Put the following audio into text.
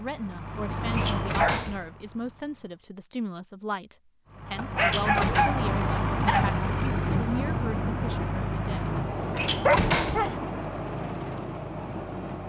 retina, or expansion of the optic nerve, is most sensitive to the stimulus of light. Hence, a well-known ciliary muscle contracts the pupil to a mere vertical fissure every day.